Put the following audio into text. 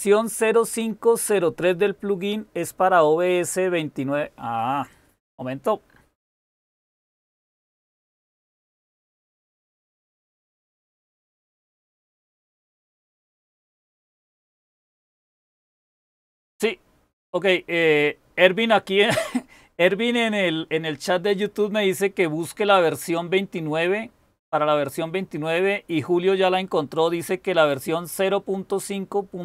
versión 0503 del plugin es para OBS 29. Momento. Sí, ok, Ervin aquí, Ervin en el chat de YouTube me dice que busque la versión 29, para la versión 29, y Julio ya la encontró, dice que la versión 0.5.